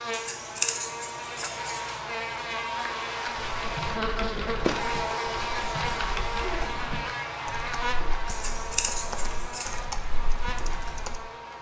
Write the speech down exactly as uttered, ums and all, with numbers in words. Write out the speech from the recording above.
(no speech)